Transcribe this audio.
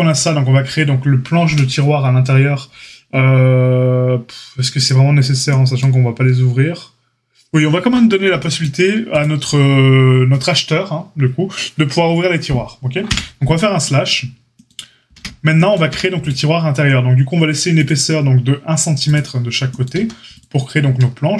On a ça, donc on va créer donc le planche de tiroir à l'intérieur. Est-ce que c'est vraiment nécessaire en sachant qu'on va pas les ouvrir? Oui, on va quand même donner la possibilité à notre acheteur, hein, du coup, de pouvoir ouvrir les tiroirs. Ok. Donc on va faire un slash. Maintenant, on va créer donc le tiroir intérieur. Donc du coup, on va laisser une épaisseur donc de 1 cm de chaque côté pour créer donc nos planches.